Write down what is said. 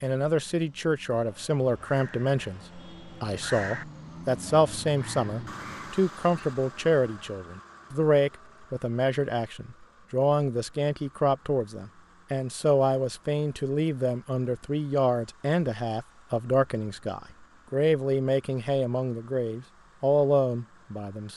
In another city churchyard of similar cramped dimensions, I saw, that self-same summer, 2 comfortable charity children, the rake with a measured action, drawing the scanty crop towards them, and so I was fain to leave them under 3.5 yards of darkening sky, gravely making hay among the graves, all alone by themselves.